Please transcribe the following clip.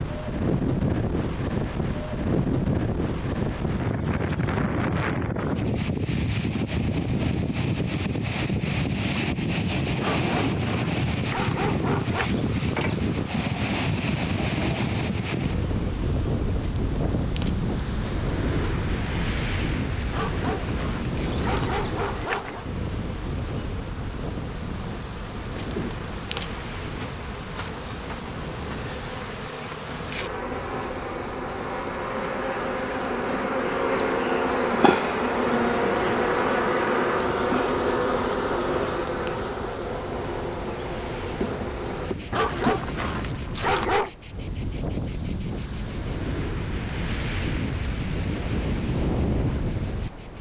(no speech)